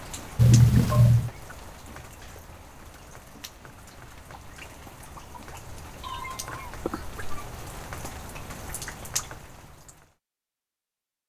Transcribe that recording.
(no speech)